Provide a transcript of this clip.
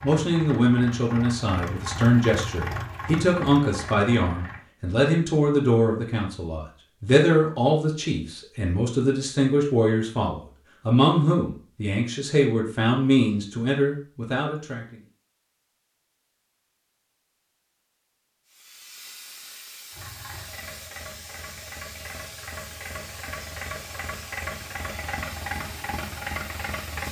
Motioning the women and children aside with a stern gesture, he took Uncas by the arm and led him toward the door of the council lodge. Thither all the chiefs and most of the distinguished warriors followed, among whom the anxious Heyward found means to enter without attracting.